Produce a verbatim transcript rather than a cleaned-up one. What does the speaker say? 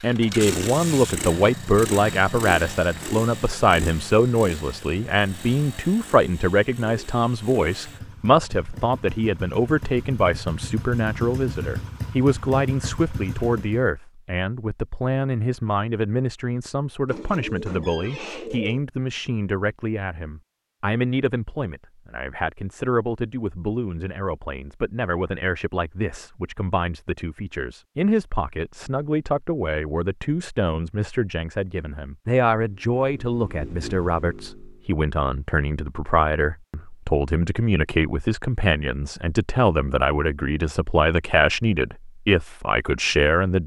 and he gave one look at the white bird-like apparatus that had flown up beside him so noiselessly, and being too frightened to recognize Tom's voice, must have thought that he had been overtaken by some supernatural visitor. He was gliding swiftly toward the earth, and, with the plan in his mind of administering some sort of punishment to the bully, he aimed the machine directly at him. "I am in need of employment, and I have had considerable to do with balloons and aeroplanes, but never with an airship like this, which combines the two features." In his pocket, snugly tucked away, were the two stones Mister Jenks had given him. "They are a joy to look at, Mister Roberts," he went on, turning to the proprietor. "Told him to communicate with his companions, and to tell them that I would agree to supply the cash needed, if I could share in the